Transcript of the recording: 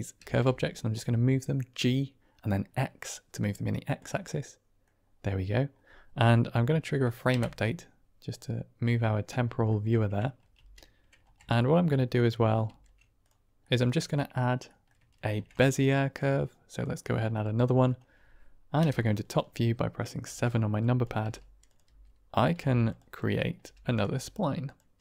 these curve objects, and I'm just going to move them G and then X to move them in the X axis. There we go. And I'm going to trigger a frame update just to move our temporal viewer there. And what I'm going to do as well is I'm just going to add a Bezier curve. So let's go ahead and add another one. And if I go into top view by pressing 7 on my number pad, I can create another spline.